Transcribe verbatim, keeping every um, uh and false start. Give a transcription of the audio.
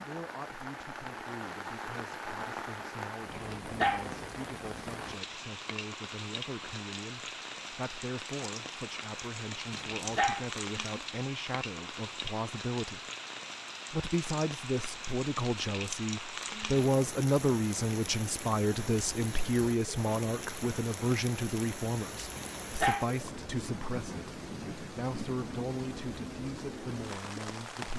Or ought we to conclude that because Protestants now return to the disputable subjects as those of any other communion, that therefore such apprehensions were altogether without any shadow of plausibility? But besides this political jealousy, there was another reason which inspired this imperious monarch with an aversion to the reformers. Sufficed to suppress it, now served only to diffuse it the more among the people.